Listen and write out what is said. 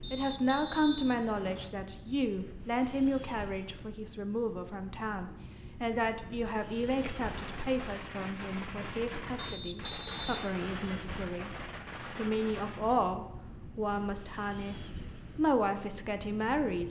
It has now come to my knowledge that you lent him your carriage for his removal from town, and that you have even accepted papers from him for safe custody, suffering if necessary. The meaning of all, one must harness. My wife is getting married,